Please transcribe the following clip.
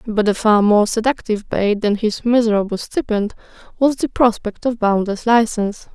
But a far more seductive bait than his miserable stipend was the prospect of Boundless license.